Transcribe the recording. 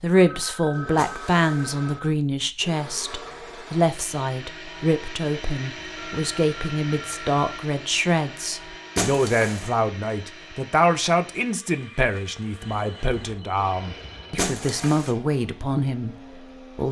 The ribs form black bands on the greenish chest. The left side, ripped open, was gaping amidst dark red shreds. Know then, proud knight, that thou shalt instant perish neath my potent arm. If this mother weighed upon him,